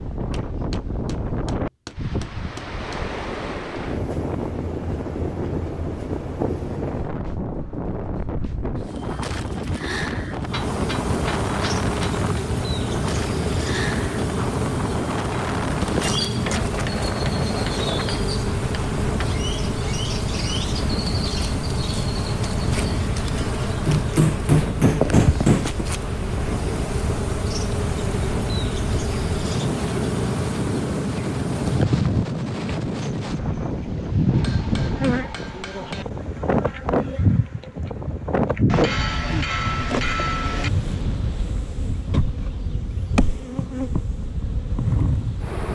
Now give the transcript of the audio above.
(no speech)